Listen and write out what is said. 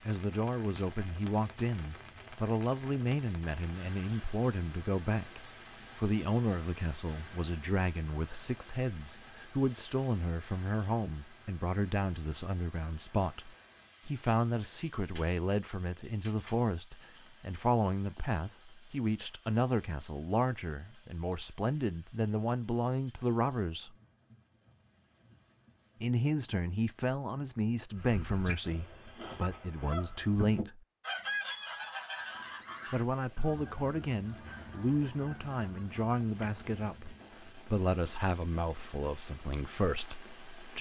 As the door was opened he walked in, but a lovely maiden met him and implored him to go back, for the owner of the castle was a dragon with 6 heads, who had stolen her from her home and brought her down to this underground spot. He found that a secret way led from it into the forest, and following the path he reached another castle, larger and more splendid than the one belonging to the robbers. In his turn he fell on his knees to beg for mercy, but it was too late. But when I pull the cord again, lose no time in drawing the basket up. But let us have a mouthful of something first.